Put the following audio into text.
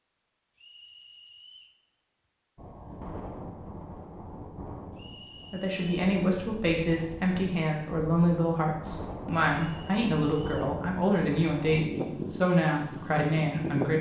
That there should be any wistful faces, empty hands, or lonely little hearts. Mind, I ain't a little girl. I'm older than you and Daisy. So now, cried Nan, ungrateful.